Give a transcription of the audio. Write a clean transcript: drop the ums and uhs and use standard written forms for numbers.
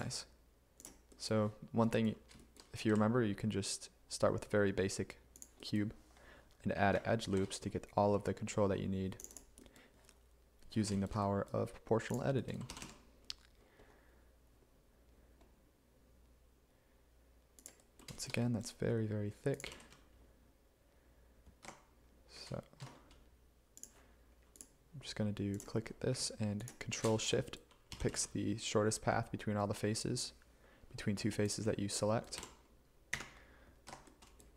Nice. So one thing, if you remember, you can just start with a very basic cube and add edge loops to get all of the control that you need using the power of proportional editing. Once again, that's very, very thick. So I'm just going to do click this, and Control Shift picks the shortest path between all the faces, between two faces that you select.